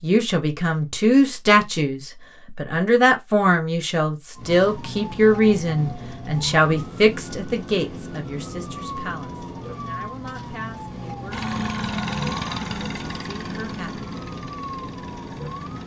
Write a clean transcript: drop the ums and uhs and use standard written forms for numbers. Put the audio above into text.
you shall become 2 statues, but under that form you shall still keep your reason, and shall be fixed at the gates of your sister's palace. And I will not pass any word to see her happy.